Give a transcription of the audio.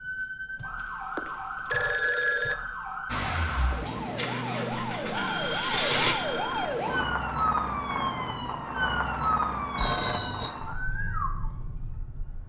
(no speech)